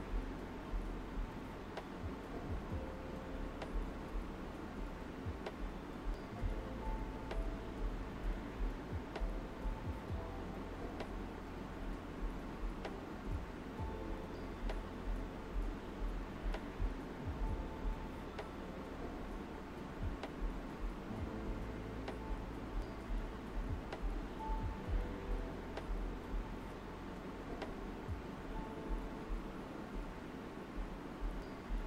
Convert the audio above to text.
(no speech)